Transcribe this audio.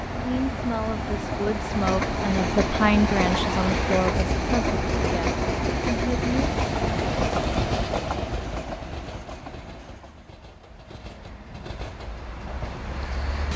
The clean smell of this wood smoke and of the pine branches on the floor was perfect again, and he had made